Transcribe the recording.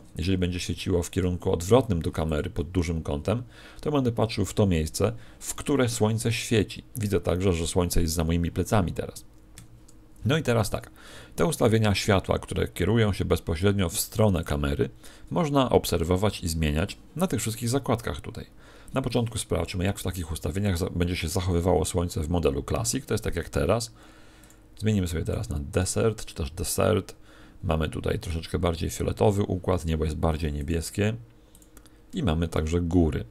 Jeżeli będzie świeciło w kierunku odwrotnym do kamery pod dużym kątem, to będę patrzył w to miejsce, w które słońce świeci. Widzę także, że słońce jest za moimi plecami teraz. No i teraz tak, te ustawienia światła, które kierują się bezpośrednio w stronę kamery, można obserwować i zmieniać na tych wszystkich zakładkach tutaj. Na początku sprawdźmy, jak w takich ustawieniach będzie się zachowywało słońce w modelu Classic, to jest tak jak teraz. Zmienimy sobie teraz na Desert, czy też Desert. Mamy tutaj troszeczkę bardziej fioletowy układ, niebo jest bardziej niebieskie. I mamy także góry.